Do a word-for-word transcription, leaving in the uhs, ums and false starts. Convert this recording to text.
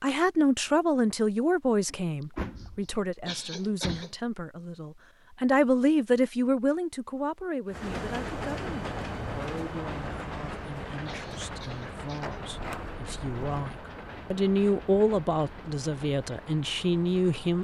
I had no trouble until your boys came, retorted Esther, losing her temper a little. And I believe that if you were willing to cooperate with me, that I could govern you. I don't have an interest in France, if you like. I knew all about Lizaveta, and she knew him